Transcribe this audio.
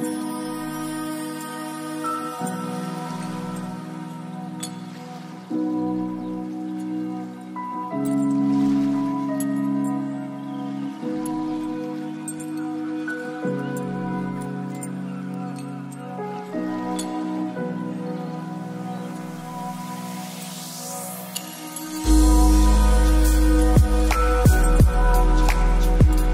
(no speech)